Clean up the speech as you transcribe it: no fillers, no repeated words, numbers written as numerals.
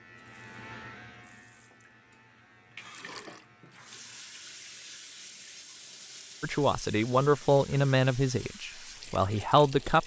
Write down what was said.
Virtuosity wonderful in a man of his age. While he held the cup